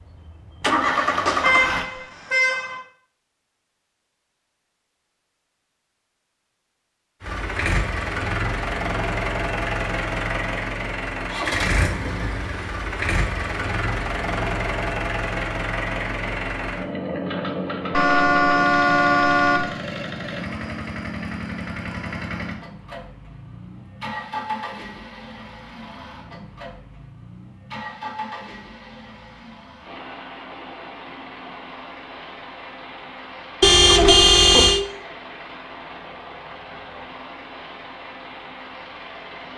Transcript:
(no speech)